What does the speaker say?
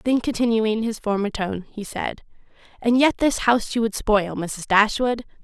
Then continuing his former tone, he said, "And yet this house you would spoil, Mrs. Dashwood.